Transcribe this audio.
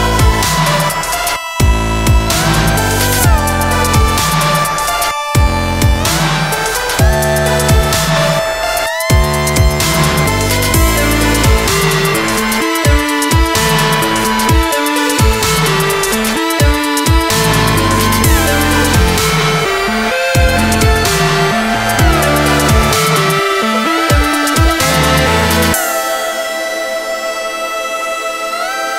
(no speech)